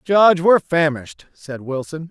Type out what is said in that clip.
"Judge, we're famished," said Wilson.